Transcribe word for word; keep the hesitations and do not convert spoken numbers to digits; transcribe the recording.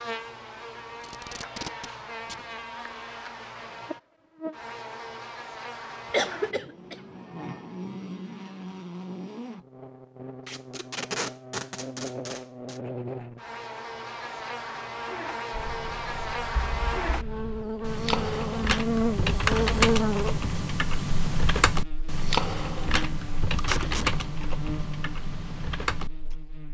(no speech)